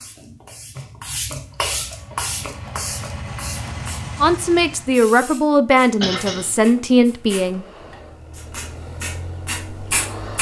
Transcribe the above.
consummates the irreparable abandonment of a sentient being.